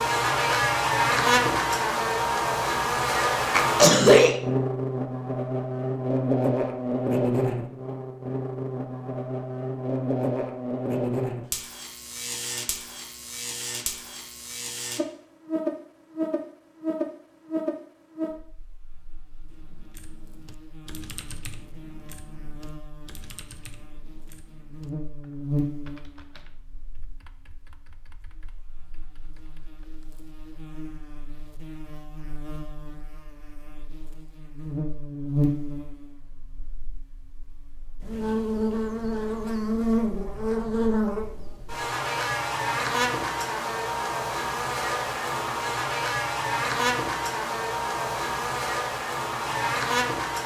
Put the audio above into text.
(no speech)